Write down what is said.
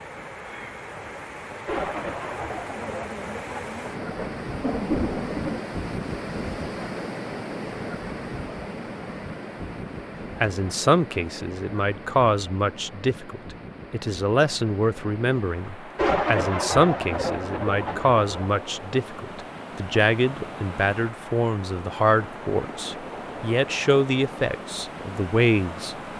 As in some cases it might cause much difficulty. It is a lesson worth remembering, as in some cases it might cause much difficulty. The jagged and battered forms of the hard quartz yet show the effects of the waves